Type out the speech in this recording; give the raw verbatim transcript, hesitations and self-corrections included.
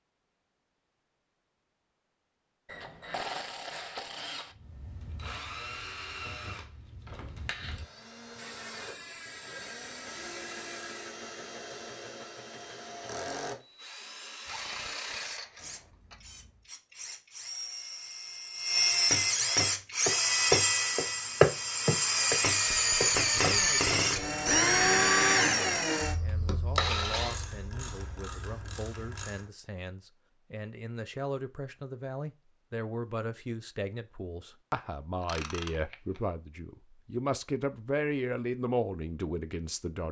and was often lost and mingled with rough boulders and sands, and in the shallow depression of the valley there were but a few stagnant pools. "Ah, my dear," replied the Jew, "you must get up very early in the morning to win against the Dodgers.